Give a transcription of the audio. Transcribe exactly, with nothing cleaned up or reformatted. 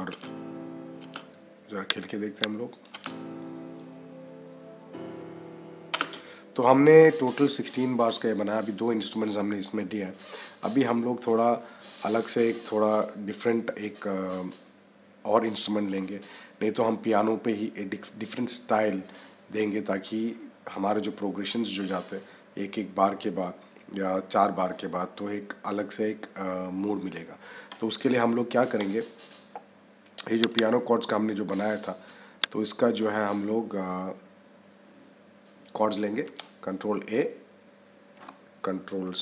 और ज़रा खेल के देखते हैं हम लोग। तो हमने टोटल सिक्सटीन बार्स का ये बनाया। अभी दो इंस्ट्रूमेंट्स हमने इसमें दिया है। अभी हम लोग थोड़ा अलग से एक थोड़ा डिफरेंट एक और इंस्ट्रूमेंट लेंगे, नहीं तो हम पियानो पे ही एक डिफरेंट स्टाइल देंगे ताकि हमारे जो प्रोग्रेशंस जो जाते हैं एक एक बार के बाद या चार बार के बाद, तो एक अलग से एक मूड मिलेगा। तो उसके लिए हम लोग क्या करेंगे, ये जो पियानो कॉर्ड्स का हमने जो बनाया था, तो इसका जो है हम लोग कॉर्ड्स लेंगे, कंट्रोल ए, कंट्रोल